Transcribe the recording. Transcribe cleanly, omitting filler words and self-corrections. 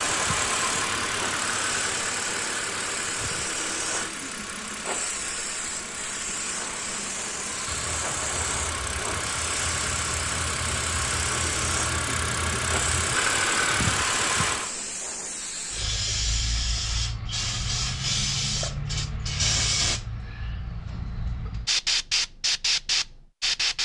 (no speech)